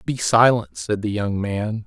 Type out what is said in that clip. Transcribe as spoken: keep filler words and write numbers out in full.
"Be silent," said the young man.